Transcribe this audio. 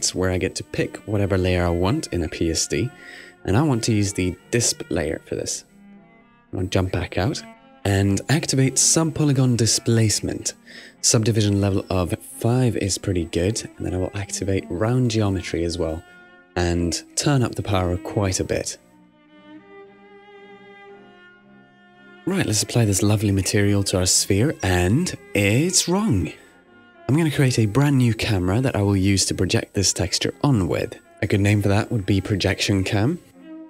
It's where I get to pick whatever layer I want in a PSD, and I want to use the disp layer for this. I'll jump back out and activate subpolygon displacement. Subdivision level of 5 is pretty good, and then I will activate round geometry as well and turn up the power quite a bit. Right, let's apply this lovely material to our sphere, and it's wrong. I'm going to create a brand new camera that I will use to project this texture on with. A good name for that would be projection cam.